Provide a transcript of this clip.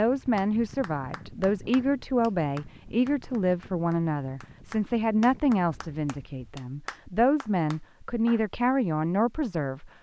Those men who survived, those eager to obey, eager to live for one another, since they had nothing else to vindicate them, those men could neither carry on nor preserve